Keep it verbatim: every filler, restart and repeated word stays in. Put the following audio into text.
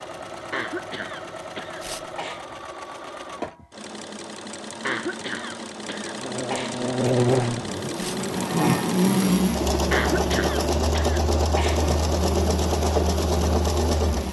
(no speech)